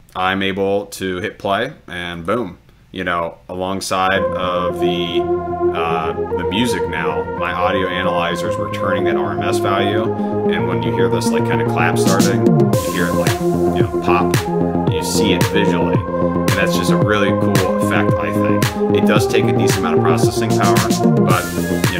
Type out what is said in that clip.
I'm able to hit play and boom, you know, alongside of the music now, my audio analyzer is returning that RMS value. And when you hear this like kind of clap starting, you hear it like, you know, pop, you see it visually. And that's just a really cool effect, I think. It does take a decent amount of processing power, but you know,